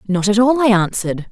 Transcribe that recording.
"Not at all," I answered.